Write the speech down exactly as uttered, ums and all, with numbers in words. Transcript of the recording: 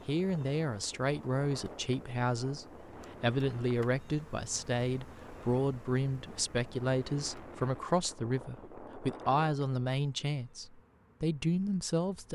Here and there are straight rows of cheap houses, evidently erected by staid, broad-brimmed speculators from across the river, with eyes on the main chance. They doom themselves to